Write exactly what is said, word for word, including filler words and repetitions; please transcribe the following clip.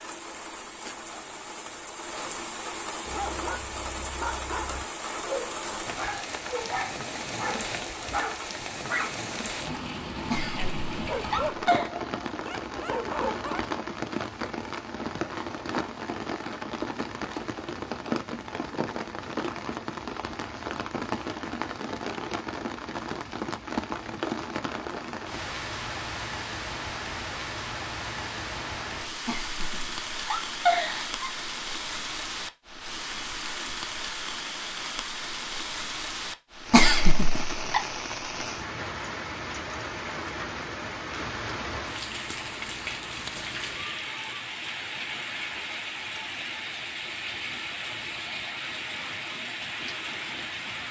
(no speech)